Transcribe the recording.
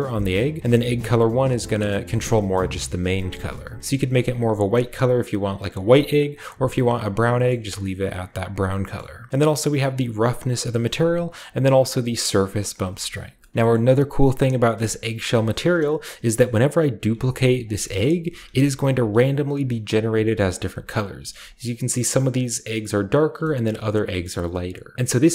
on the egg, and then egg color 1 is going to control more just the main color. So you could make it more of a white color if you want like a white egg, or if you want a brown egg, just leave it at that brown color. And then also we have the roughness of the material, and then also the surface bump strength. Now another cool thing about this eggshell material is that whenever I duplicate this egg, it is going to randomly be generated as different colors. As you can see, some of these eggs are darker and then other eggs are lighter. And so this